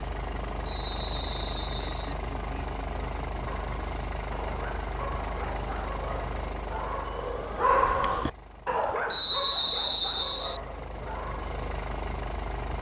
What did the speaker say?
(no speech)